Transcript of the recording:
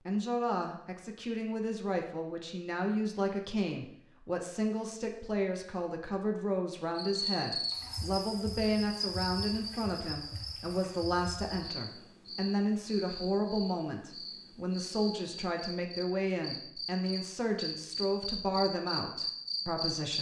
Enjolras, executing with his rifle, which he now used like a cane, what single-stick players call the covered rose round his head, leveled the bayonets around and in front of him, and was the last to enter. And then ensued a horrible moment, when the soldiers tried to make their way in, and the insurgents strove to bar them out. Proposition.